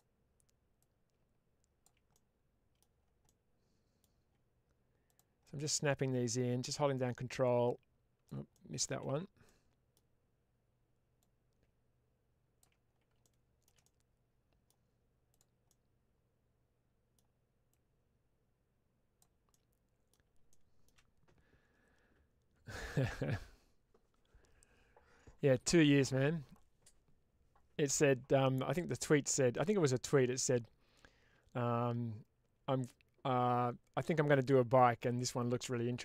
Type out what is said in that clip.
So I'm just snapping these in, just holding down Control. Oh, missed that one. Yeah, 2 years, man. It said, I think the tweet said, I think it was a tweet, it said, I think I'm going to do a bike, and this one looks really interesting.